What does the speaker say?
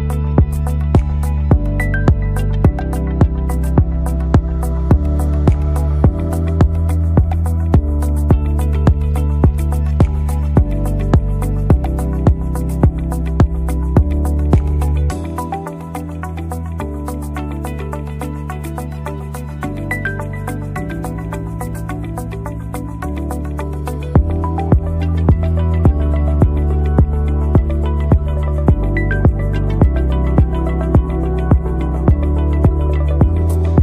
(no speech)